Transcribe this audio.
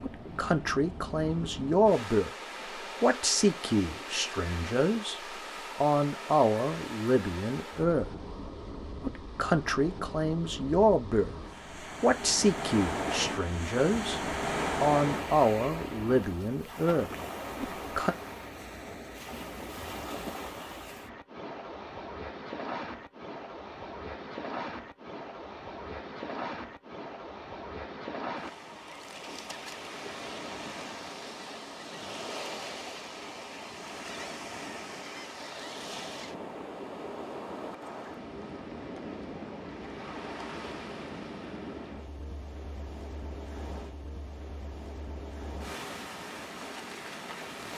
What country claims your bill? What seek ye, strangers, on our Libyan earth? What country claims your bill? What seek ye, strangers, on our Libyan earth?